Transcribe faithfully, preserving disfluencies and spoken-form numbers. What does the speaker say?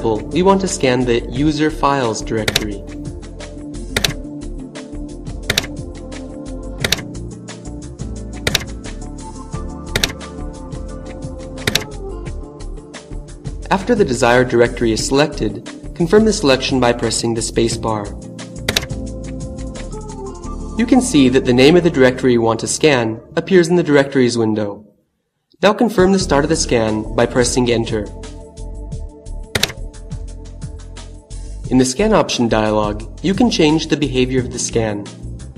We want to scan the user files directory. After the desired directory is selected, confirm the selection by pressing the space bar. You can see that the name of the directory you want to scan appears in the Directories window. Now confirm the start of the scan by pressing Enter. In the Scan Option dialog, you can change the behavior of the scan.